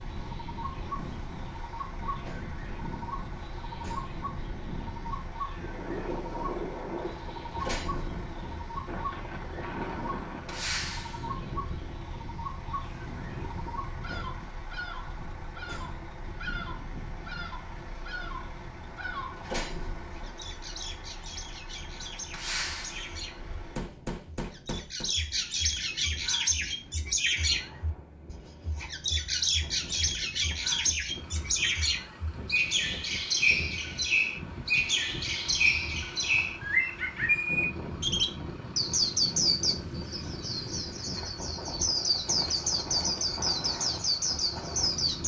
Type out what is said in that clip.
(no speech)